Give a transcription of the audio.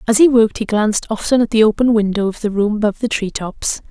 As he worked, he glanced often at the open window of the room above the treetops.